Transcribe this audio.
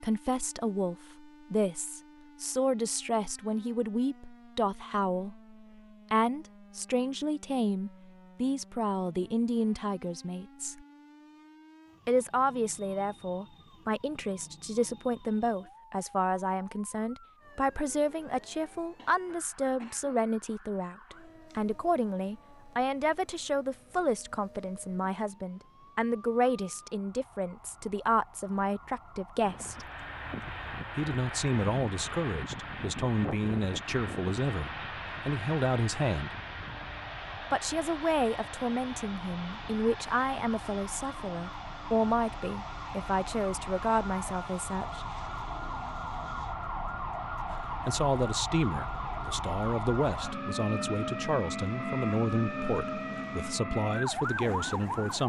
confessed a wolf, this, sore distressed when he would weep, doth howl. And, strangely tame, these prowl the Indian tiger's mates. It is obviously, therefore, my interest to disappoint them both, as far as I am concerned, by preserving a cheerful, undisturbed serenity throughout, and accordingly, I endeavour to show the fullest confidence in my husband, and the greatest indifference to the arts of my attractive guest. He did not seem at all discouraged, his tone being as cheerful as ever, and he held out his hand. But she has a way of tormenting him in which I am a fellow sufferer, or might be, if I chose to regard myself as such. And saw that a steamer, the Star of the West, was on its way to Charleston from a northern port, with supplies for the garrison in Fort Sumter.